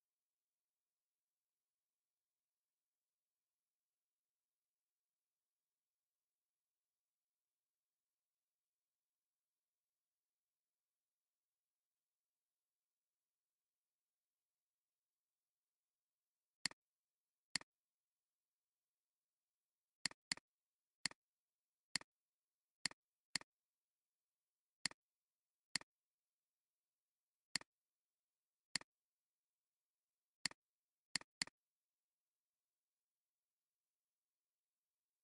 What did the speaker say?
(no speech)